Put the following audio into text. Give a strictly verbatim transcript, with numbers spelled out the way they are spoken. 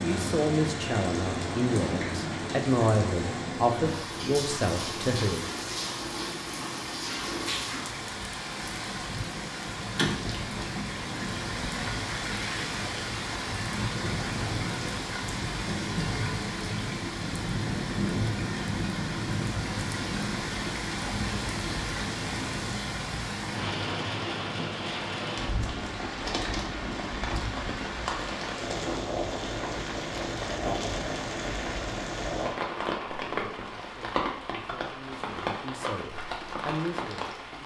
You saw Miss Challoner in Lawrence, admired her, offered yourself to her.